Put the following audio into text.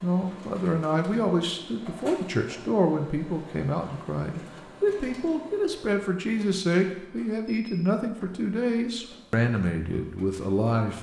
No, Mother and I, we always stood before the church door when people came out and cried, "Good people, get us bread for Jesus' sake. We have eaten nothing for 2 days." Reanimated with a life